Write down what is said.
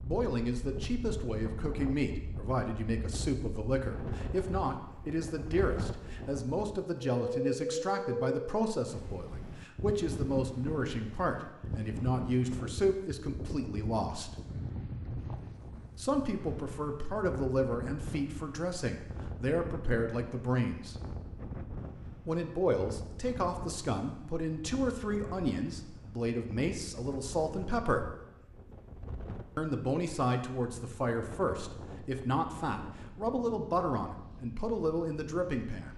Boiling is the cheapest way of cooking meat, provided you make a soup of the liquor. If not, it is the dearest, as most of the gelatin is extracted by the process of boiling, which is the most nourishing part, and if not used for soup, is completely lost. Some people prefer part of the liver and feet for dressing. They are prepared like the brains. When it boils, take off the scum, put in 2 or 3 onions, a blade of mace, a little salt and pepper. Turn the bony side towards the fire first. If not fat, rub a little butter on it and put a little in the dripping pan.